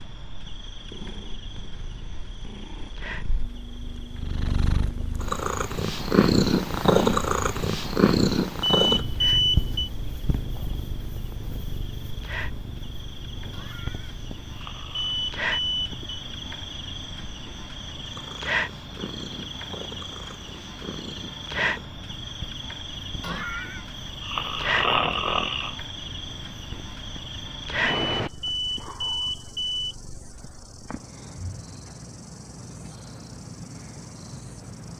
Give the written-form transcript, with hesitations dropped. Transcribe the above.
(no speech)